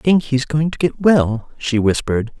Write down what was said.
think he's going to get well," she whispered.